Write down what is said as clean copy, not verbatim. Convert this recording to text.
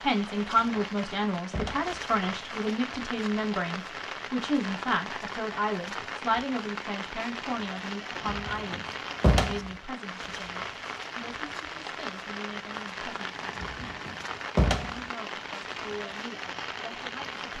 Hence, in common with most animals, the cat is furnished with a nictitating membrane, which is, in fact, a third eyelid, sliding over the transparent cornea beneath the common eyelids. It may be present at the end. Most suspicious things remain at only present at the end.